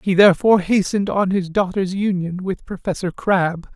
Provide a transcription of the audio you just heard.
He therefore hastened on his daughter's union with Professor Crabbe,